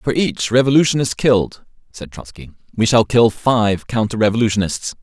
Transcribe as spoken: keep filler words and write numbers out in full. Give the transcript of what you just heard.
"For each revolutionist killed," said Trotsky, "we shall kill five counter-revolutionists."